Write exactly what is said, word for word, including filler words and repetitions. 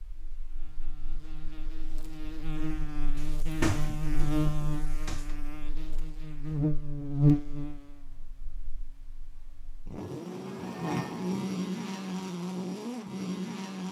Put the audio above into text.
(no speech)